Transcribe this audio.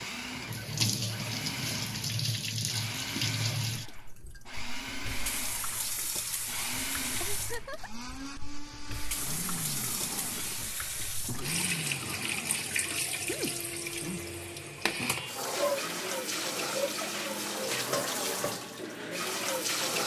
(no speech)